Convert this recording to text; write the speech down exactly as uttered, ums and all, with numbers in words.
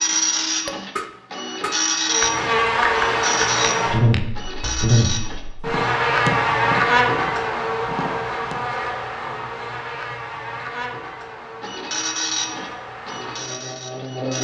(no speech)